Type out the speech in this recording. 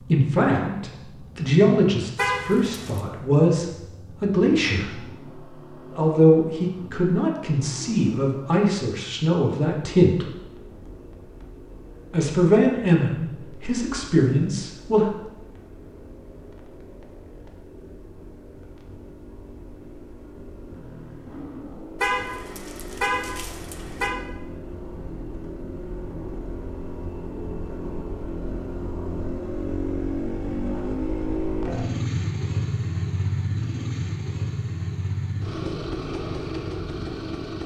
In fact, the geologist's first thought was a glacier, although he could not conceive of ice or snow of that tint. As for Van Emmen, his experience will